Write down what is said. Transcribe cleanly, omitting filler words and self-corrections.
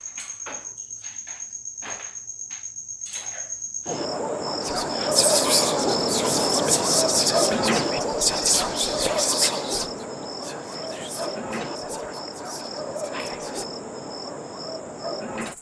(no speech)